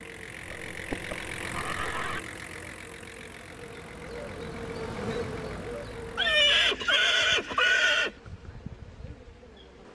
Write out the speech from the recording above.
(no speech)